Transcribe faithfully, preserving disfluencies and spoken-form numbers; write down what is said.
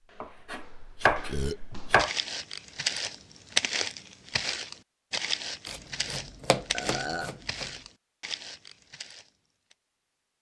(no speech)